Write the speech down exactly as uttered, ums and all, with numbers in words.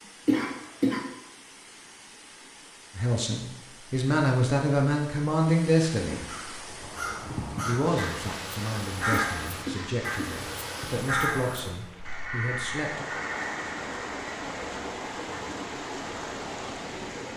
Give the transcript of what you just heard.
Helsing, his manner was that of a man commanding destiny. He was, in fact, commanding destiny, subjectively, but Mister Bloxham, who had slept